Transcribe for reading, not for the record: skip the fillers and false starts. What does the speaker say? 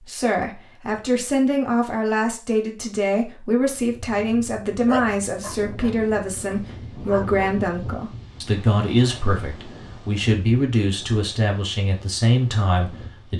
Sir, after sending off our last dated today, we received tidings of the demise of Sir Peter Levison, your granduncle. That God is perfect, we should be reduced to establishing at the same time the